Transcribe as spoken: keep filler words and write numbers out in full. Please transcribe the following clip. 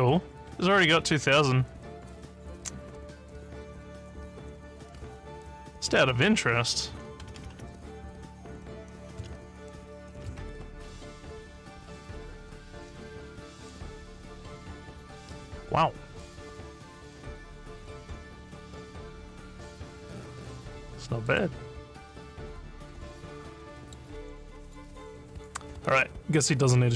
Cool. He's already got two thousand. Just out of interest. Wow. It's not bad. Alright, guess he doesn't need